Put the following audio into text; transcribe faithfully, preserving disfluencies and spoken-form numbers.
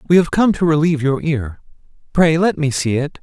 We have come to relieve your ear. Pray let me see it.